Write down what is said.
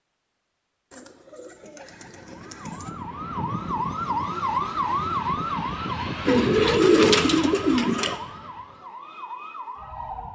(no speech)